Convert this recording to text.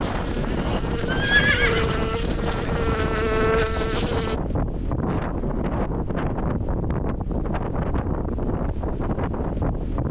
(no speech)